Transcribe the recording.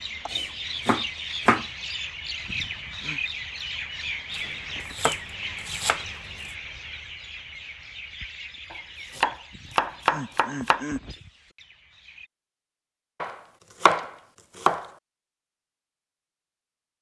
(no speech)